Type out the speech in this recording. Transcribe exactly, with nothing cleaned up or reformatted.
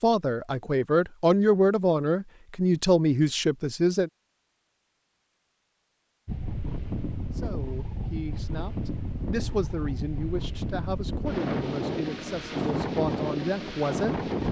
"Father," I quavered, "on your word of honor, can you tell me whose ship this is?" And "So," he snapped, "this was the reason you wished to have us quartered in the most inaccessible spot on deck, was it?